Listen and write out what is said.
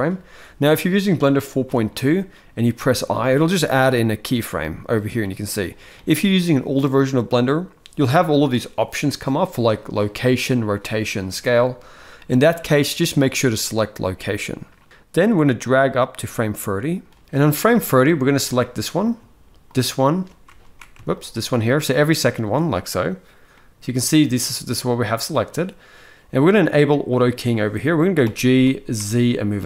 keyframe. Now, if you're using Blender 4.2 and you press I, it'll just add in a keyframe over here, and you can see. If you're using an older version of Blender, you'll have all of these options come up for like location, rotation, scale. In that case, just make sure to select location. Then we're going to drag up to frame 30. And on frame 30, we're going to select this one, whoops, this one here. So every second one, like so. So you can see this is what we have selected. And we're going to enable auto keying over here. We're going to go G, Z, and move